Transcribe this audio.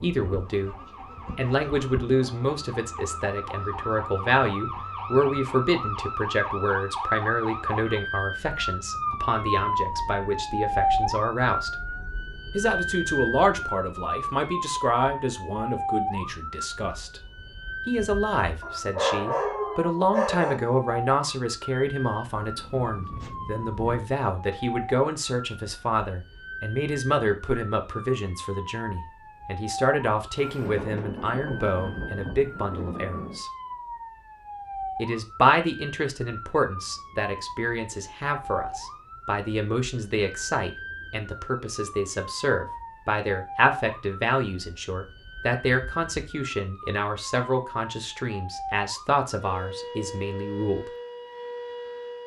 Either will do, and language would lose most of its aesthetic and rhetorical value were we forbidden to project words primarily connoting our affections upon the objects by which the affections are aroused. His attitude to a large part of life might be described as one of good-natured disgust. "He is alive," said she, "but a long time ago a rhinoceros carried him off on its horn. Then the boy vowed that he would go in search of his father, and made his mother put him up provisions for the journey. And he started off taking with him an iron bow and a big bundle of arrows." It is by the interest and importance that experiences have for us, by the emotions they excite, and the purposes they subserve, by their affective values, in short, that their consecution in our several conscious streams as thoughts of ours is mainly ruled.